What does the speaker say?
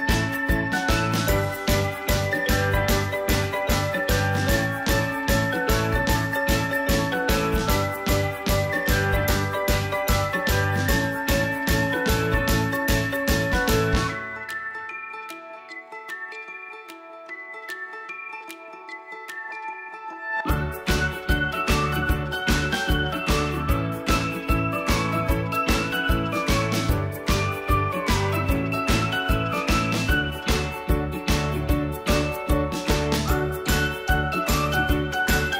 (no speech)